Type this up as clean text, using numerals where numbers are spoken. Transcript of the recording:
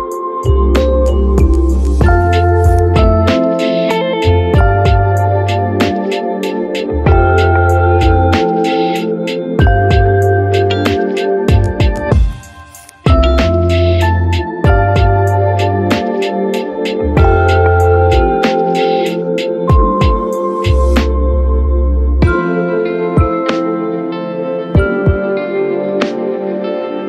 (no speech)